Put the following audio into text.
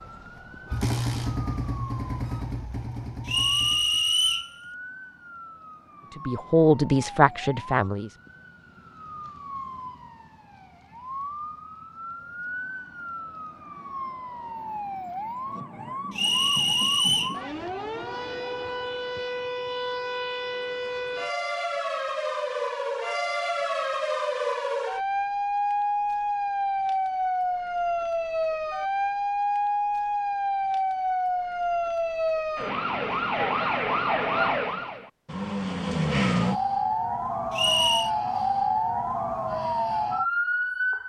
To behold these fractured families.